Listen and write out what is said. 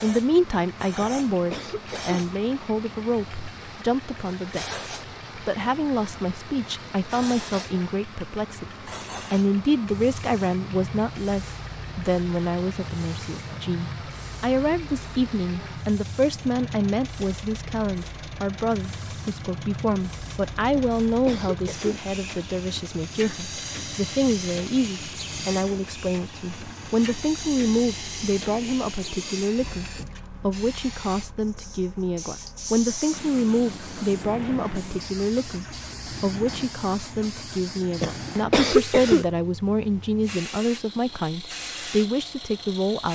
In the meantime, I got on board and, laying hold of a rope, jumped upon the deck. But having lost my speech, I found myself in great perplexity, and indeed the risk I ran was not less than when I was at the mercy of Jean. I arrived this evening, and the first man I met was Luz Callan, our brother, who spoke before me. But I well know how this good head of the dervishes may cure her. The thing is very easy, and I will explain it to you. When the things were removed, they brought him a particular liquor, of which he caused them to give me a glass. When the things were removed, they brought him a particular liquor, of which he caused them to give me a glass. Not be persuaded that I was more ingenious than others of my kind, they wished to take the roll out